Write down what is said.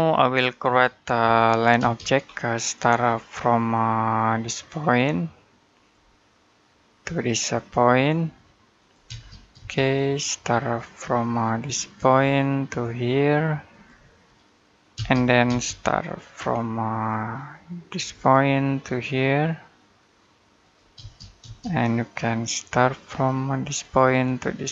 I will create a line object start from this point to this point. Okay, start from this point to here, and then start from this point to here, and you can start from this point to this